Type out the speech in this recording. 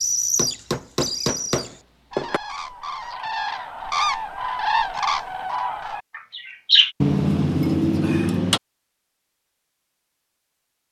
(no speech)